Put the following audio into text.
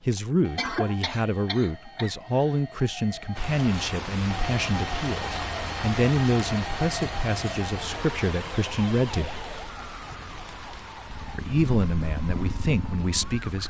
His root, what he had of a root, was all in Christian's companionship and impassioned appeals, and then in those impressive passages of Scripture that Christian read to him. For evil in a man that we think when we speak of his